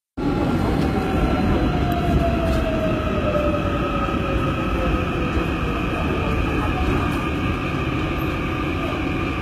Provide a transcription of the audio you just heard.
(no speech)